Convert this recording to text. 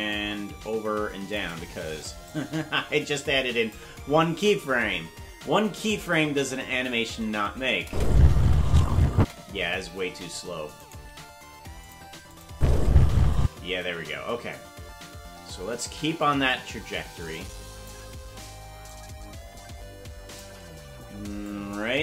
and over and down because I just added in one keyframe. One keyframe does an animation not make. Yeah, it's way too slow. Yeah, there we go. Okay. So let's keep on that trajectory. Right.